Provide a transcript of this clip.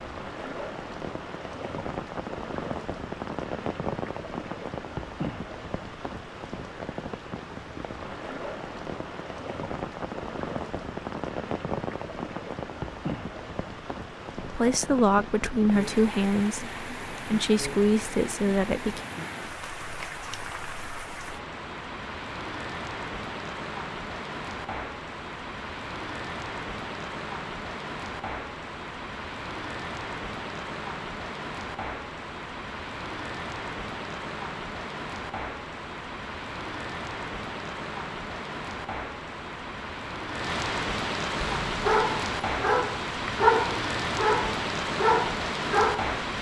Placed the log between her two hands, and she squeezed it so that it became.